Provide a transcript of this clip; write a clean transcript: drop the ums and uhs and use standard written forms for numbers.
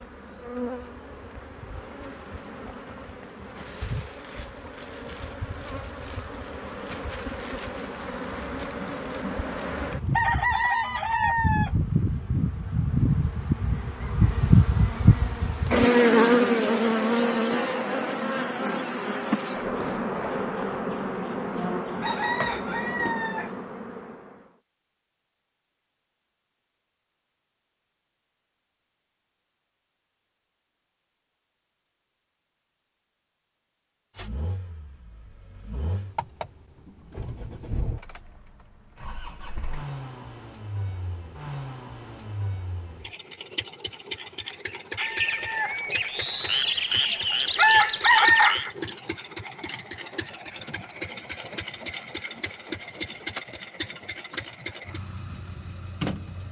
(no speech)